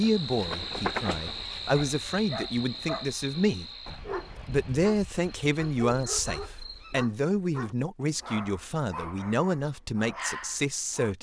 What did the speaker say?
"Dear boy," he cried, "I was afraid that you would think this of me. But there, thank heaven, you are safe. And though we have not rescued your father, we know enough to make success certain.